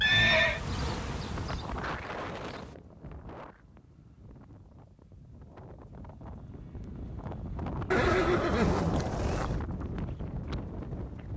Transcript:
(no speech)